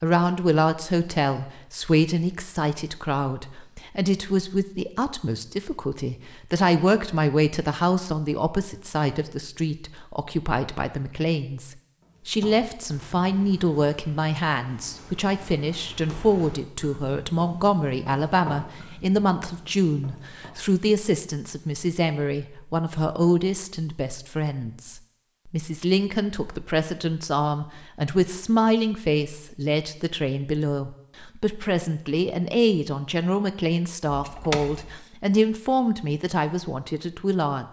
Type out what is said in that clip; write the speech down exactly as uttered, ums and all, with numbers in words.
Around Willard's hotel swayed an excited crowd, and it was with the utmost difficulty that I worked my way to the house on the opposite side of the street occupied by the Macleans. She left some fine needlework in my hands, which I finished and forwarded to her at Montgomery, Alabama, in the month of June, through the assistance of Missus Emery, one of her oldest and best friends. Missus Lincoln took the President's arm, and with smiling face led the train below. But presently an aide on General Maclean's staff called and informed me that I was wanted at Willard's.